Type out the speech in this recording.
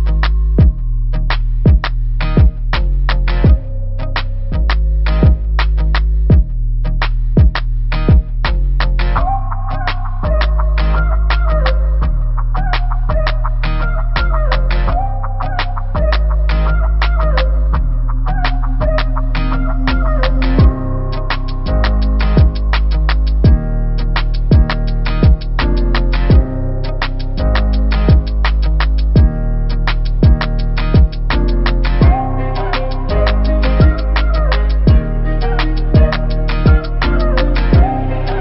(no speech)